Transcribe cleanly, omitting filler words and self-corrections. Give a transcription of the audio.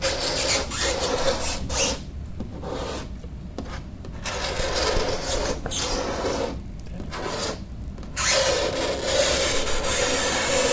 (no speech)